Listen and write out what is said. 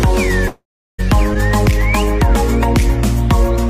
(no speech)